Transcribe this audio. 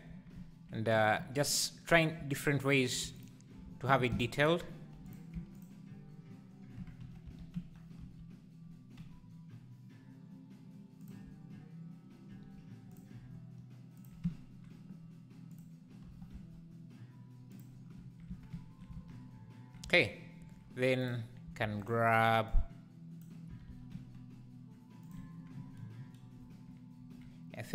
and just trying different ways to have it detailed. Okay, then can grab